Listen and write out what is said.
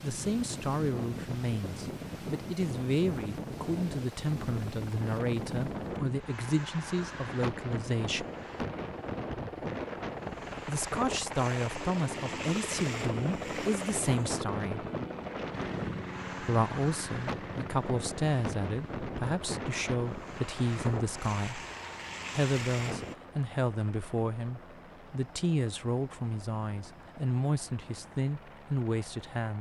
The same story route remains, but it is varied according to the temperament of the narrator or the exigencies of localization. The Scotch story of Thomas of Ercildoune is the same story. There are also a couple of stairs added, perhaps to show that he is in the sky. Heather bells and held them before him. The tears rolled from his eyes and moistened his thin and wasted hands.